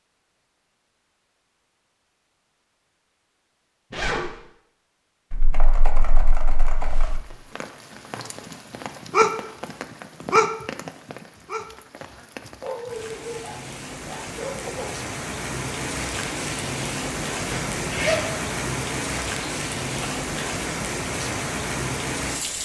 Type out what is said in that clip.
(no speech)